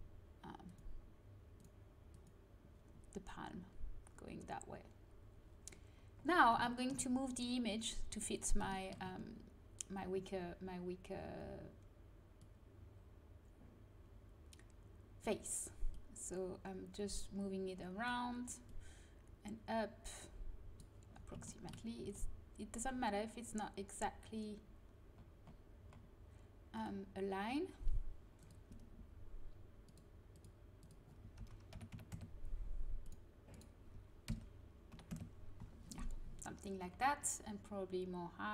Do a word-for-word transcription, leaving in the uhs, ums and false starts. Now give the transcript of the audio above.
um, the palm going that way. Now I'm going to move the image to fit my um, my wicker my wicker face. So I'm just moving it around and up approximately. It's it doesn't matter if it's not exactly um, a line. Something like that, and probably more high.